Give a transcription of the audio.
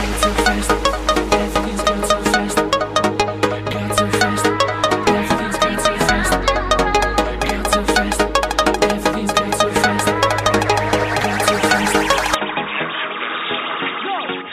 (no speech)